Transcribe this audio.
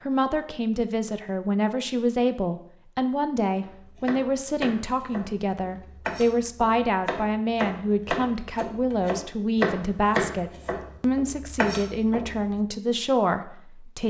Her mother came to visit her whenever she was able, and one day, when they were sitting talking together, they were spied out by a man who had come to cut willows to weave into baskets. The woman succeeded in returning to the shore,